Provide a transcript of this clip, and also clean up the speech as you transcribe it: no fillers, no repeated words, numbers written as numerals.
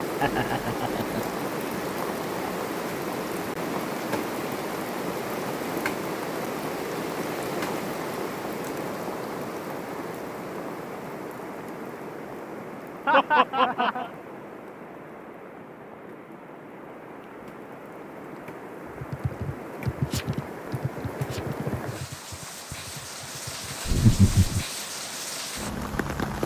(no speech)